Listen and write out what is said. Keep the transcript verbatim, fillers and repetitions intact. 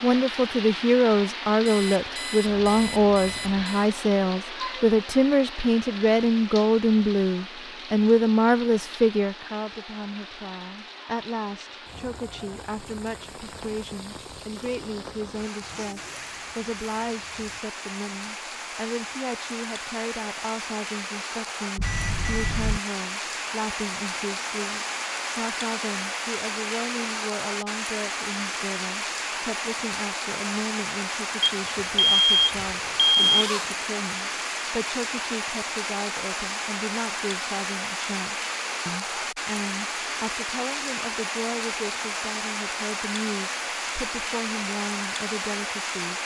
Wonderful to the heroes Argo looked, with her long oars and her high sails, with her timbers painted red and gold and blue, and with a marvelous figure carved upon her prow. At last, Chokichi, after much persuasion, and greatly to his own distress, was obliged to accept the money, and when Kihachi had carried out all Sazen's instructions, he returned home, laughing into his sleeve. Now Sazen, who as a Ronin wore a long belt in his girdle, kept looking out for a moment when Chokichi should be off his guard in order to kill him. But Chokichi kept his eyes open and did not give Sazen a chance. And, after telling him of the joy with which his daughter had heard the news, put before him wine and other delicacies,